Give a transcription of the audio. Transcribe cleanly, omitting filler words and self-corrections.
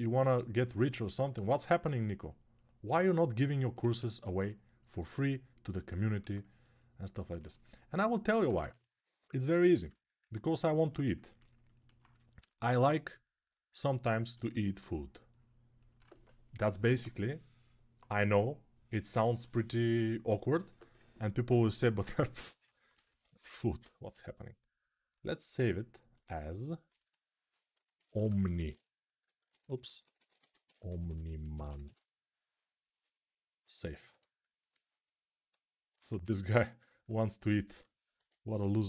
you want to get rich or something. What's happening, Nico? Why are you not giving your courses away for free to the community and stuff like this? And I will tell you why. It's very easy. Because I want to eat. I like sometimes to eat food. That's basically, I know it sounds pretty awkward and people will say, but food, what's happening? Let's save it as Omni. Oops. Omniman. Save. So this guy wants to eat. What a loser.